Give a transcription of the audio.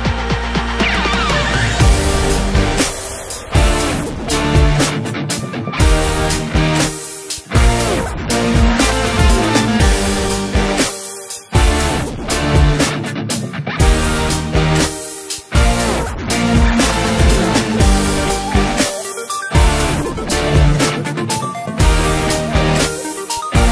(no speech)